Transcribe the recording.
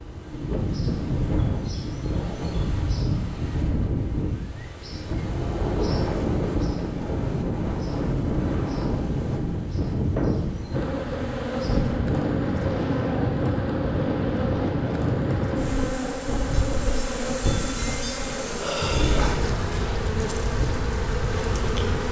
(no speech)